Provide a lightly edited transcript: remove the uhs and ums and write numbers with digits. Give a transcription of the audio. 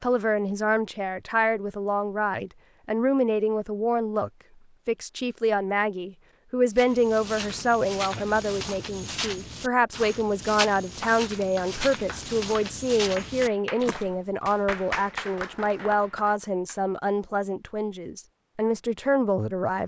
Tulliver in his armchair, tired with a long ride, and ruminating with a worn look, fixed chiefly on Maggie, who was bending over her sewing while her mother was making tea. Perhaps Wakem was gone out of town today on purpose to avoid seeing or hearing anything of an honourable action which might well cause him some unpleasant twinges, and Mr. Turnbull had arrived.